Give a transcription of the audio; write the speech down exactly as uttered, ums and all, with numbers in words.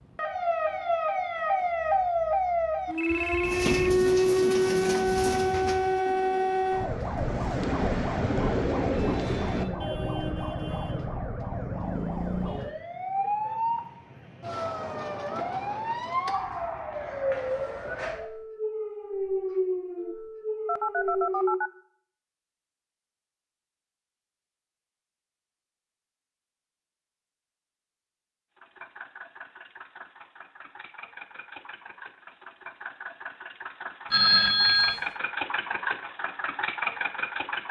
(no speech)